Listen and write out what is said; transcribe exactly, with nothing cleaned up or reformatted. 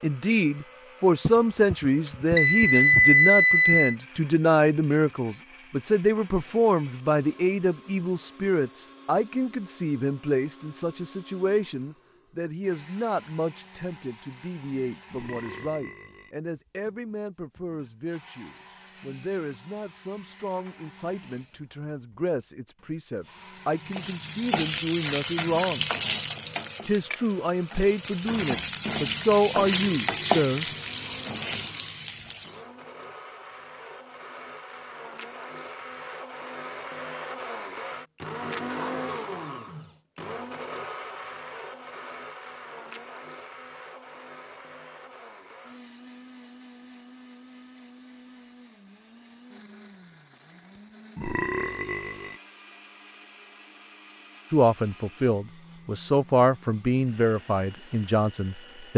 Indeed, for some centuries the heathens did not pretend to deny the miracles, but said they were performed by the aid of evil spirits. I can conceive him placed in such a situation that he is not much tempted to deviate from what is right. And as every man prefers virtue, when there is not some strong incitement to transgress its precepts, I can conceive him doing nothing wrong. 'Tis true I am paid for doing it, but so are you, sir. Too often fulfilled was so far from being verified in Johnson